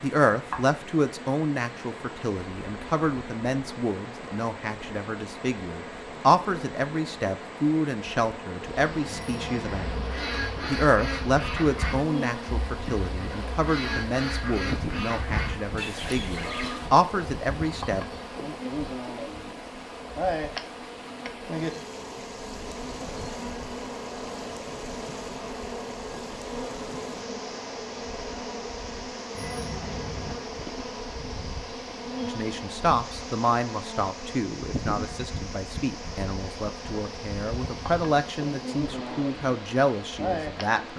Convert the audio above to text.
The earth, left to its own natural fertility and covered with immense woods that no hatchet ever disfigured, offers at every step food and shelter to every species of animal. The earth, left to its own natural fertility and covered with immense woods that no hatchet ever disfigured, offers at every step... Alright. Thank you. Imagination stops, the mind must stop too, if not assisted by speech. Animals left to work hair with a predilection that seems to prove how jealous she is of that person.